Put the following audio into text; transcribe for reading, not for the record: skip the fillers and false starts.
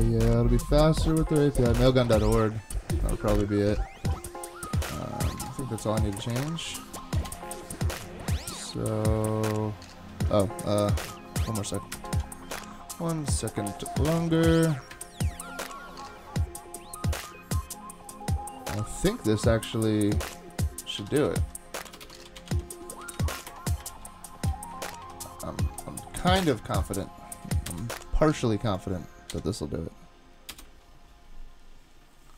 Yeah, it'll be faster with their API. Mailgun.org. That'll probably be it. I think that's all I need to change. So, one more sec. 1 second longer. I think this actually should do it. I'm kind of confident. I'm partially confident that this will do it.